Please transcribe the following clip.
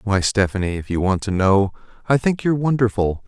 Why, Stephanie, if you want to know, I think you're wonderful.